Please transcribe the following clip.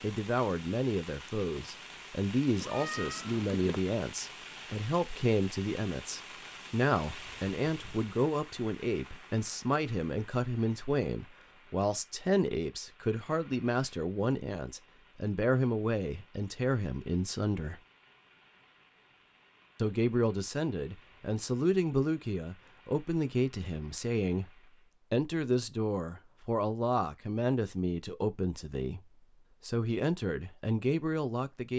They devoured many of their foes, and these also slew many of the ants, and help came to the emmets. Now an ant would go up to an ape and smite him and cut him in twain, whilst 10 apes could hardly master one ant, and bear him away and tear him in sunder. So Gabriel descended, and saluting Bulukiya, opened the gate to him, saying, "Enter this door, for Allah commandeth me to open to thee." So he entered, and Gabriel locked the gate